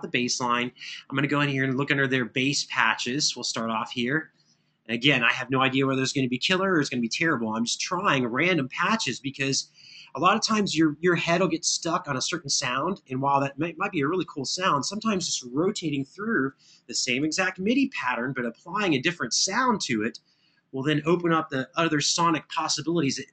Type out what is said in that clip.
the baseline. I'm going to go in here and look under their base patches. We'll start off here. And again, I have no idea whether it's going to be killer or it's going to be terrible. I'm just trying random patches because a lot of times your head will get stuck on a certain sound, and while that might be a really cool sound, sometimes just rotating through the same exact MIDI pattern but applying a different sound to it will then open up the other sonic possibilities